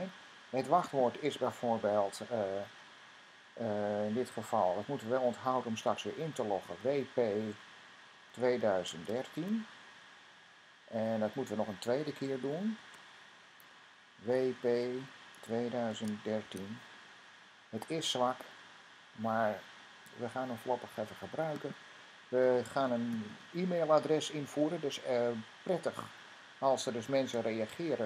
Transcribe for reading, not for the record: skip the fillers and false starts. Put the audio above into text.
Het wachtwoord is bijvoorbeeld, in dit geval, dat moeten we wel onthouden om straks weer in te loggen, WP 2013. En dat moeten we nog een tweede keer doen. WP 2013. Het is zwak, maar we gaan hem voorlopig even gebruiken. We gaan een e-mailadres invoeren, dus prettig als er dus mensen reageren